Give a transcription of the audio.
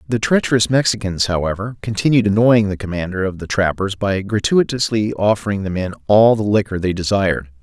The treacherous Mexicans, however, continued annoying the commander of the trappers by gratuitously offering the men all the liquor they desired.